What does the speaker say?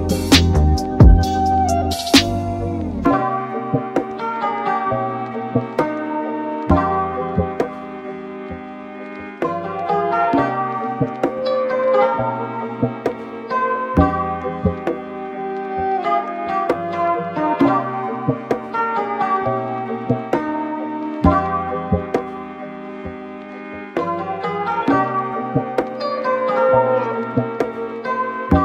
(no speech)